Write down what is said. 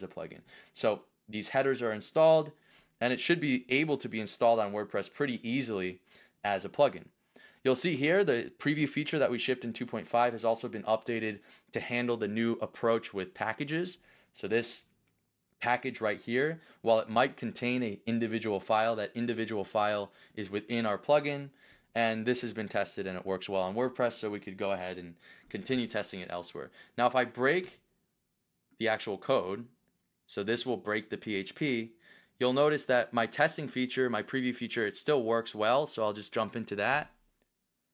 a plugin. So these headers are installed, and it should be able to be installed on WordPress pretty easily as a plugin. You'll see here the preview feature that we shipped in 2.5 has also been updated to handle the new approach with packages. So this package right here, while it might contain an individual file, that individual file is within our plugin, and this has been tested and it works well on WordPress, so we could go ahead and continue testing it elsewhere. Now if I break the actual code, so this will break the PHP, you'll notice that my testing feature, my preview feature, it still works well, so I'll just jump into that.